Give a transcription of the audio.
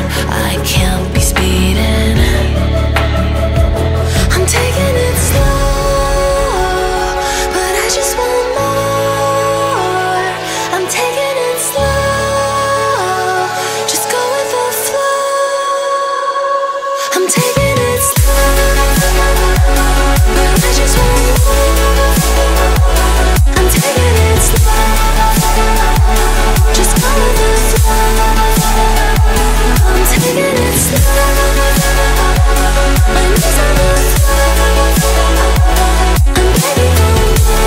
I can't be speeding. I'm taking it slow, but I just want more. I'm taking it slow, just go with the flow. I'm taking it slow, but I just want more. I'm taking it slow, just go with the flow. I'm taking it slow, my knees on the floor. I'm begging for more.